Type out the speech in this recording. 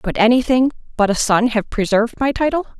But anything but a son have preserved my title?